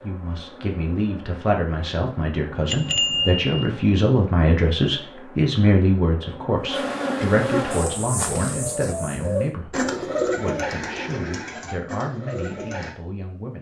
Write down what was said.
You must give me leave to flatter myself, my dear cousin, that your refusal of my addresses is merely words of course, directed towards Longbourn instead of my own neighborhood. Well, I can assure you, there are many amiable young women